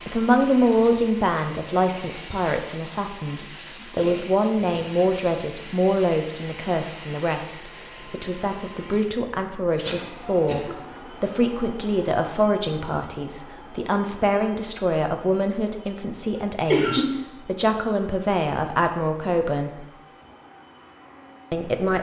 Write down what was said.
From among the marauding band of licensed pirates and assassins, there was one name more dreaded, more loathed and accursed than the rest. It was that of the brutal and ferocious Thorg, the frequent leader of foraging parties, the unsparing destroyer of womanhood, infancy and age, the jackal and purveyor of Admiral Coburn. It might